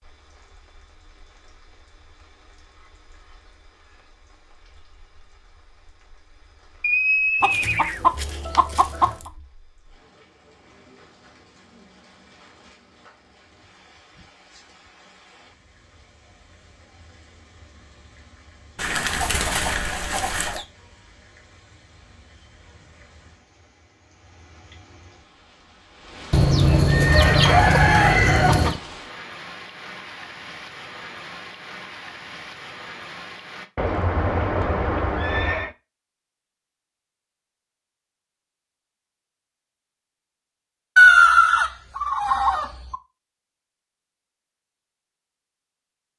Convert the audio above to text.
(no speech)